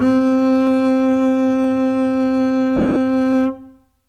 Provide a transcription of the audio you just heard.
(no speech)